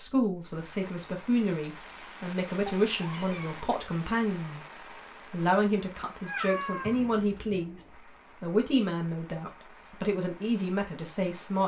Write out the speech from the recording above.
schools for the sake of his buffoonery and make a rhetorician one of your pot companions, allowing him to cut his jokes on anyone he pleased. A witty man, no doubt, but it was an easy matter to say smart